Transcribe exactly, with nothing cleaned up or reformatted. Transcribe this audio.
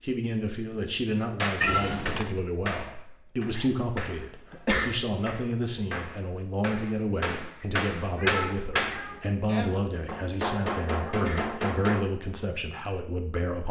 She began to feel that she did not like life particularly well. It was too complicated. She saw nothing of the scene and only longed to get away and to get Bob away with her. And Bob loved Eddie as he sat there and heard him, had very little conception how it would bear upon